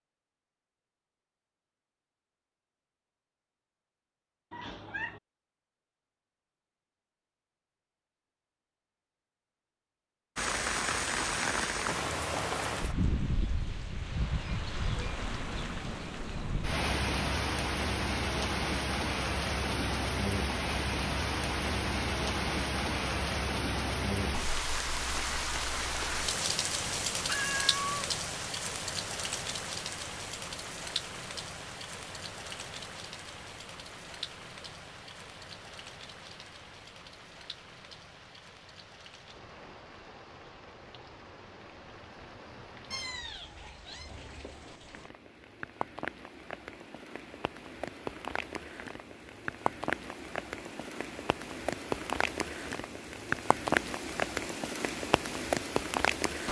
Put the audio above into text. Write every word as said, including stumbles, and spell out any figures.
(no speech)